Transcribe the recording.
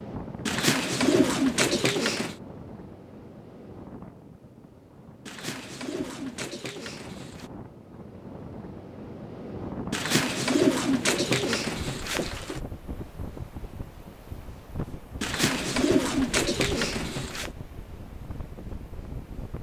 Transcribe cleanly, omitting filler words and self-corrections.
(no speech)